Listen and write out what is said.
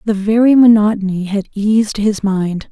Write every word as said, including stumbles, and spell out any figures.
The very monotony had eased his mind.